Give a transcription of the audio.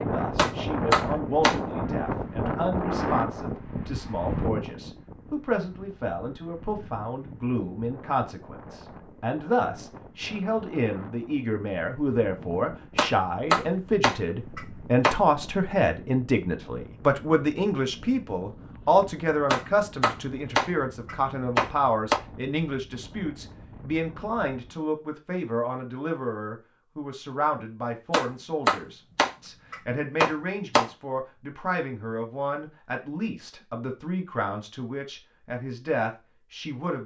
because she was unwontedly deaf and unresponsive to Small Porges, who presently fell into a profound gloom in consequence. And thus she held in the eager mare who therefore shied and fidgeted, and tossed her head indignantly. But would the English people, altogether unaccustomed to the interference of continental powers in English disputes, be inclined to look with favor on a deliverer who was surrounded by foreign soldiers, and had made arrangements for depriving her of one at least of the 3 crowns to which, at his death, she would have